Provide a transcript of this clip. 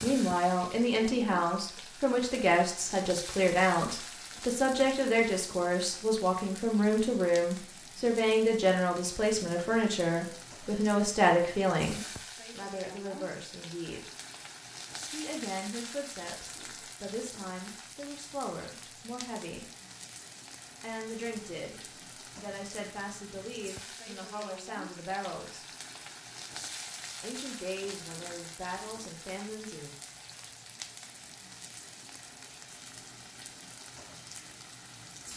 Meanwhile, in the empty house, from which the guests had just cleared out, the subject of their discourse was walking from room to room, surveying the general displacement of furniture, with no ecstatic feeling. Rather the reverse, indeed. He again heard footsteps, but this time they were slower, more heavy. And the drink did, that I steadfastly believe from the hollow sound of the barrels. Ancient days when there was battles and famines and